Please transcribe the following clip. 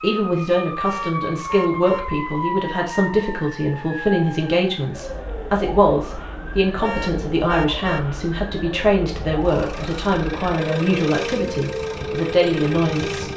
Even with his own accustomed and skilled workpeople, he would have had some difficulty in fulfilling his engagements. As it was, the incompetence of the Irish hands, who had to be trained to their work at a time requiring unusual activity, was a daily annoyance.